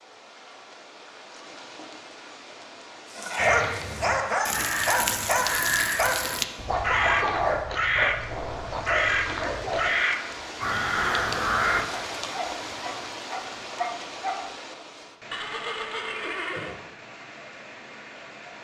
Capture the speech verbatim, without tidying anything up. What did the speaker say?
(no speech)